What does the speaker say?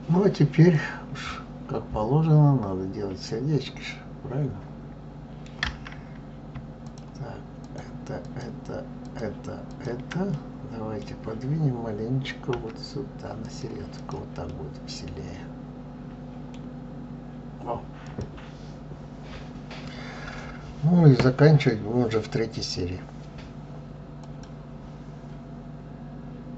Ну, а теперь, как положено, надо делать сердечки, правильно? Так, это. Давайте подвинем маленечко вот сюда, на середку. Вот так будет веселее. О. Ну и заканчивать будем уже в 3-й серии.